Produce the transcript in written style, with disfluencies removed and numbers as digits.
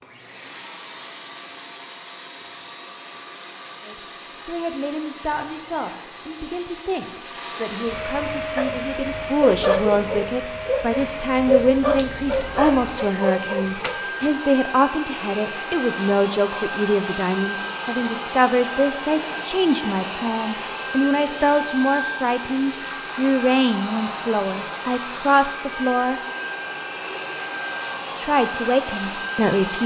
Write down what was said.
They had made him doubt himself and begin to think that he had come to see that he had been foolish as well as wicked. By this time the wind had increased almost to a hurricane, and as they had often to head it, it was no joke for either of the Diamonds. Having discovered this, I changed my plan, and when I felt more frightened, the rain went slower. I crossed the floor, tried to wake him, but refused.